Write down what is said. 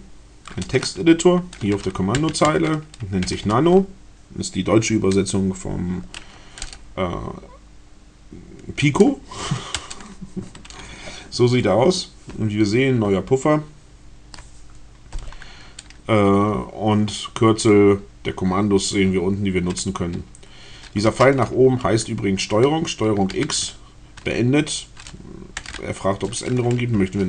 ein Texteditor, hier auf der Kommandozeile, nennt sich Nano, ist die deutsche Übersetzung vom Pico. So sieht er aus. Und wie wir sehen, neuer Puffer und Kürzel der Kommandos sehen wir unten, die wir nutzen können. Dieser Pfeil nach oben heißt übrigens Steuerung. Steuerung X beendet. Er fragt, ob es Änderungen gibt. Möchten wir